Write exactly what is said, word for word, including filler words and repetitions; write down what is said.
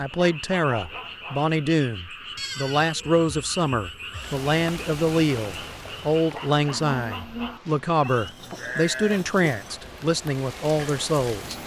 I played Tara, Bonnie Doon, The Last Rose of Summer, The Land of the Leal, Auld Lang Syne, Lochaber. They stood entranced, listening with all their souls.